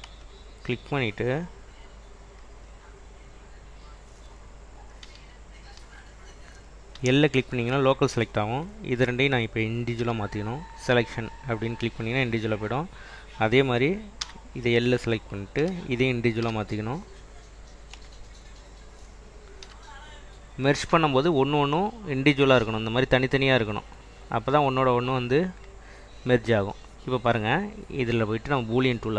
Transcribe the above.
Click பண்ணிவிட்டு எல்ல click பண்ணிங்கன்னா லோக்கல் செலக்ட் ஆகும். இது ரெண்டையும் நான் இப்போ இண்டிவிஜுவலாக மாற்றிக்கணும். செலெக்ஷன் அப்படின்னு கிளிக் பண்ணிங்கன்னா இண்டிவிஜுவலாக போய்டும். அதே மாதிரி இதை எல்ல செலக்ட் பண்ணிவிட்டு இதையும் இண்டிவிஜுவலாக மாற்றிக்கணும். மெர்ஜ் பண்ணும்போது ஒன்றும் இண்டிவிஜுவலாக இருக்கணும். இந்த மாதிரி தனித்தனியாக இருக்கணும். அப்போ தான் ஒன்றோட ஒன்று வந்து மெர்ஜ் ஆகும். இப்போ பாருங்கள், இதில் போய்ட்டு நம்ம பூலியன் டூல்